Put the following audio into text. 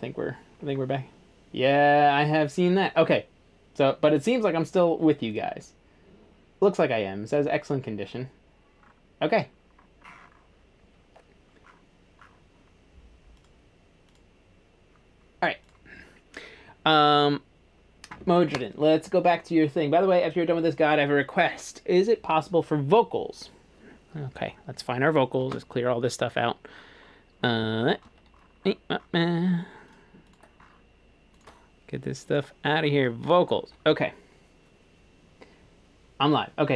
I think we're back. Yeah, I have seen that. Okay. So, but it seems like I'm still with you guys. Looks like I am. It says excellent condition. Okay. Alright. Modredin, let's go back to your thing. By the way, after you're done with this guide, I have a request. Is it possible for vocals? Okay, let's find our vocals. Let's clear all this stuff out. Get this stuff out of here. Vocals. Okay. I'm live. Okay.